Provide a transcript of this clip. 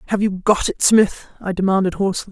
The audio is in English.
"Have you got it, Smith?" I demanded hoarsely.